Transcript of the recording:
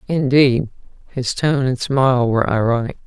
Indeed, his tone and smile were ironic.